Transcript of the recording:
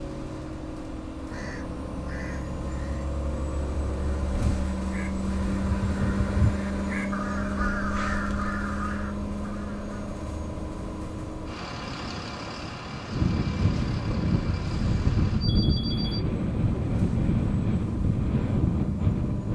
(no speech)